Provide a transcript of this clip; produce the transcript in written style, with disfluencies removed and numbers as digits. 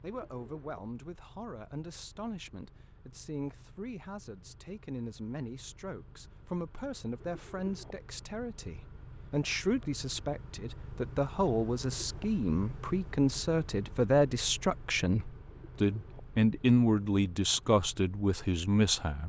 They were overwhelmed with horror and astonishment at seeing 3 hazards taken in as many strokes from a person of their friend's dexterity, and shrewdly suspected that the whole was a scheme preconcerted for their destruction. And inwardly disgusted with his mishap,